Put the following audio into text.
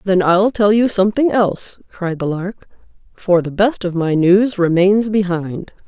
"Then I'll tell you something else," cried the Lark, "for the best of my news remains behind."